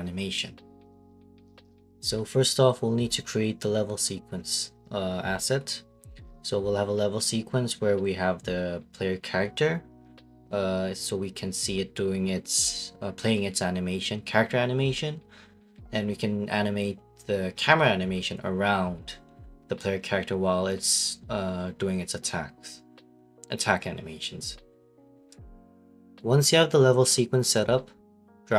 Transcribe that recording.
animation. So first off, we'll need to create the level sequence asset. So we'll have a level sequence where we have the player character, so we can see it doing its playing its animation, character animation, and we can animate the camera animation around the player character while it's doing its attack animations. Once you have the level sequence set up,